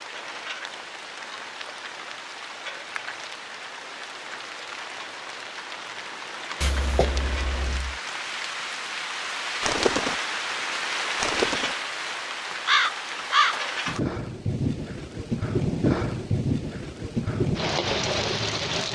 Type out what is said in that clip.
(no speech)